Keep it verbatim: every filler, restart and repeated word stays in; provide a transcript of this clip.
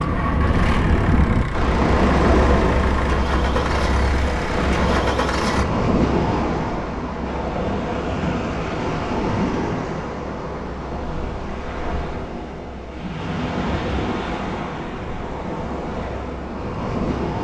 (no speech)